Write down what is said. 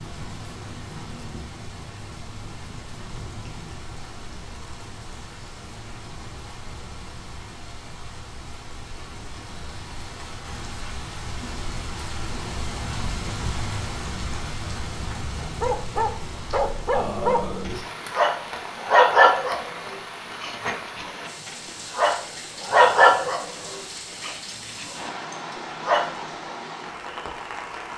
(no speech)